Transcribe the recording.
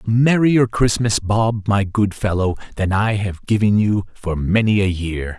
Merrier Christmas, Bob, my good fellow, than I have given you for many a year.